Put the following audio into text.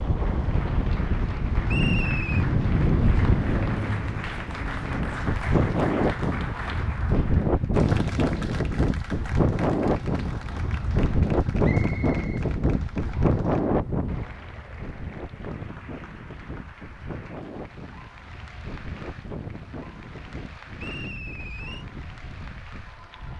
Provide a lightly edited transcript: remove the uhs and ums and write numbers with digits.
(no speech)